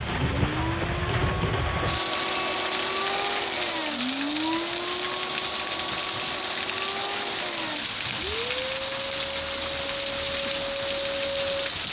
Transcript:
(no speech)